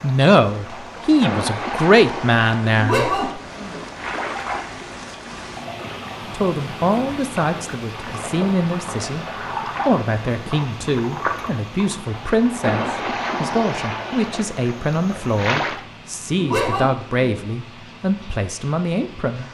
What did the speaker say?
No, he was a great man now. Told them all the sights that were to be seen in their city, all about their king too, and a beautiful princess, his daughter, which his apron on the floor, seized the dog bravely, and placed him on the apron.